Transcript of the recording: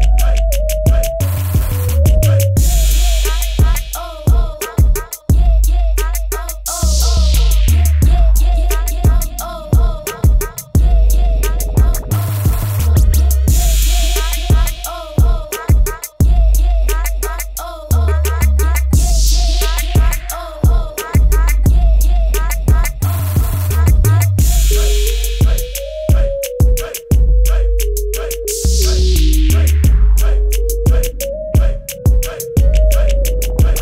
(no speech)